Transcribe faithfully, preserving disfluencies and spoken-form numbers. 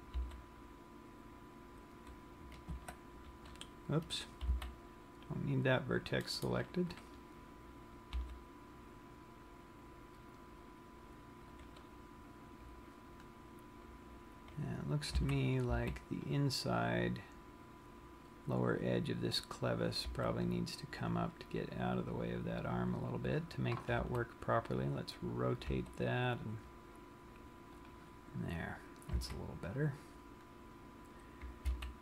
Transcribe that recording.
Oops, don't need that vertex selected. And it looks to me like the inside lower edge of this clevis probably needs to come up to get out of the way of that arm a little bit to make that work properly. Let's rotate that. And there, that's a little better.